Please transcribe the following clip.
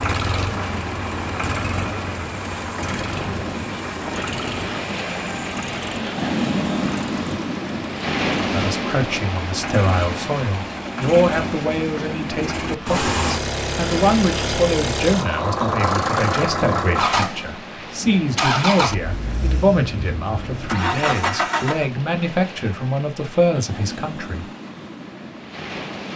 As crouching on the sterile soil, nor had the whales any taste for the profits, and the one which swallowed Jonah was not able to digest that great creature. Seized with nausea, it vomited him after 3 days, leg manufactured from one of the furs of his country.